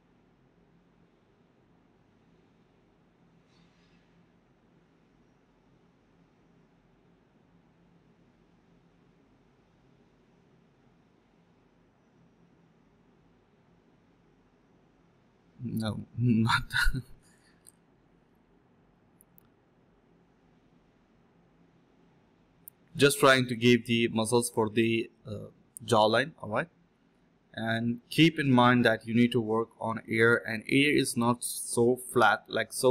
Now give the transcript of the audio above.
No, not that. Just trying to give the muscles for the jawline, alright? And keep in mind that you need to work on ear, and ear is not so flat, like so